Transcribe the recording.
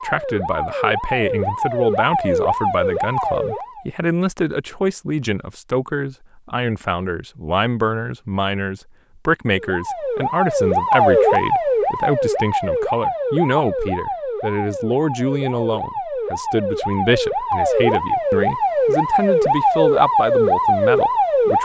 Attracted by the high pay and considerable bounties offered by the gun club, he had enlisted a choice legion of stokers, iron founders, lime burners, miners, brickmakers, and artisans of every trade, without distinction of color. You know, Peter, that it is Lord Julian alone has stood between Bishop and his hate of you. The was intended to be filled up by the molten metal, which